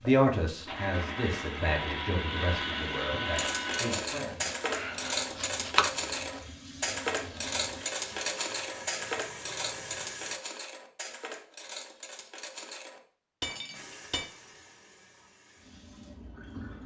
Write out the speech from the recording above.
The artist has this advantage over the rest of the world, that his friends...